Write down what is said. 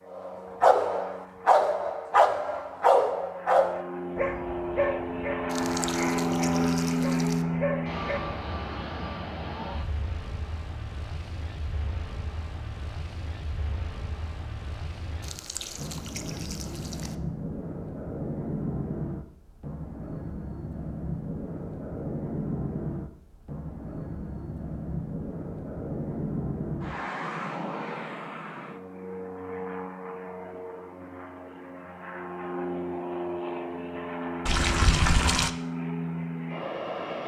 (no speech)